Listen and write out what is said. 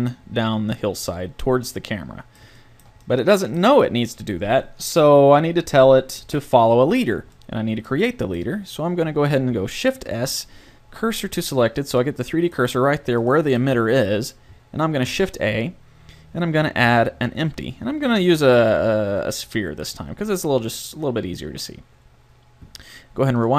down the hillside towards the camera. But it doesn't know it needs to do that, so I need to tell it to follow a leader. And I need to create the leader, so I'm going to go ahead and go Shift-S, cursor to selected, so I get the 3D cursor right there where the emitter is. And I'm going to Shift-A, and I'm going to add an empty. And I'm going to use a sphere this time, because it's just a little bit easier to see. Go ahead and rewind.